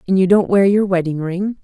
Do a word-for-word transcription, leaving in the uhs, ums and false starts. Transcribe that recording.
and you don't wear your wedding ring,